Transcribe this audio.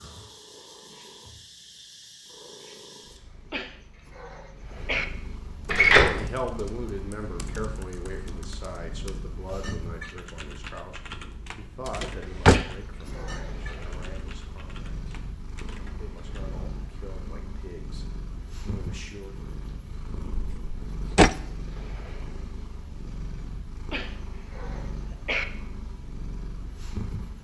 Held the wounded member carefully away from his side so that the blood would not drip on his trousers. He thought that he might break from the range and outran his comrades. They must not all be killed like pigs, he was sure.